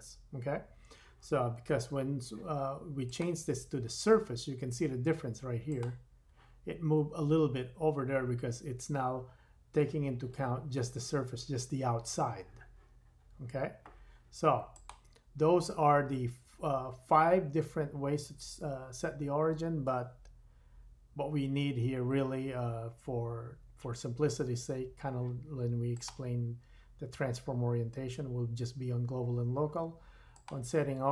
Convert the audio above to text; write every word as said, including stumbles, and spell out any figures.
okay? So because when uh, we change this to the surface, you can see the difference right here. It moved a little bit over there because it's now taking into account just the surface, just the outside, okay? So those are the uh, five different ways to uh, set the origin, but what we need here really uh, for for simplicity's sake, kind of when we explain the transform orientation, will just be on global and local. On setting